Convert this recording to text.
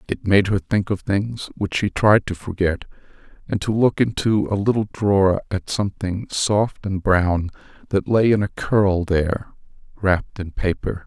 It made her think of things which she tried to forget, and to look into a little drawer at something soft and brown that lay in a curl there, wrapped in paper.